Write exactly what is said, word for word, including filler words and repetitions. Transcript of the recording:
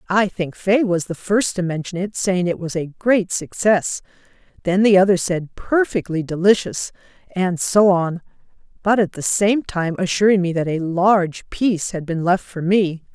I think Faye was the first to mention it, saying it was a great success. Then the other said perfectly delicious, and so on, but at the same time assuring me that a large piece had been left for me.